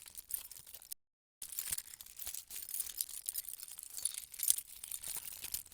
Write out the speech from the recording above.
(no speech)